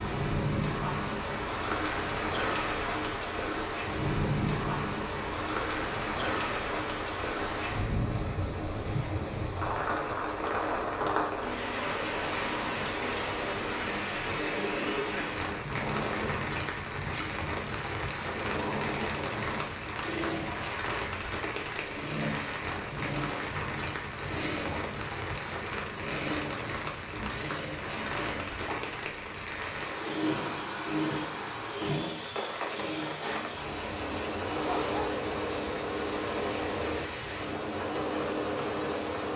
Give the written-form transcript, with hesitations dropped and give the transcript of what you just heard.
(no speech)